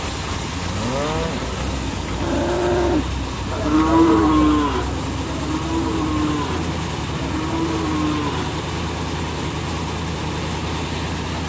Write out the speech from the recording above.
(no speech)